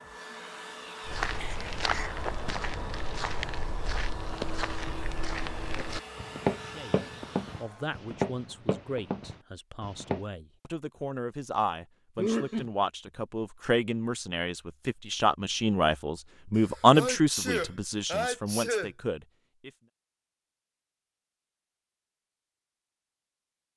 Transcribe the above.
Of that which once was great has passed away. Out of the corner of his eye, von Schlichten watched a couple of Kragan mercenaries with 50-shot machine rifles move unobtrusively to positions from whence they could,